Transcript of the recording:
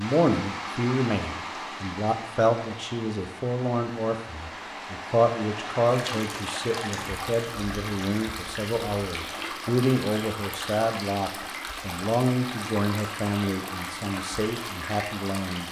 Mourning, he remained, and Dot felt that she was a forlorn orphan, a thought which caused her to sit with her head under her wing for several hours, brooding over her sad lot and longing to join her family in some safe and happy land